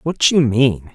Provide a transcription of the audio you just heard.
What you mean?